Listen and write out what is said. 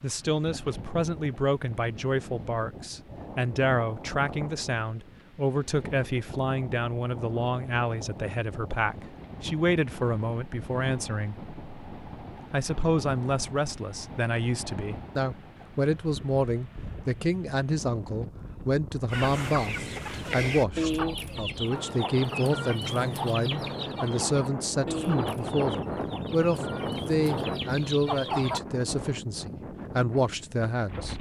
The stillness was presently broken by joyful barks, and Darrow, tracking the sound, overtook Effie flying down one of the long alleys at the head of her pack. She waited for a moment before answering. "I suppose I'm less restless than I used to be." Now, when it was morning, the king and his uncle went to the hammam bath and washed, after which they came forth and drank wine, and the servants set food before them, whereof they and Jorah ate their sufficiency, and washed their hands.